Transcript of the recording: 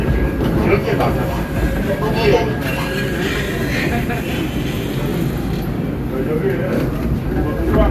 (no speech)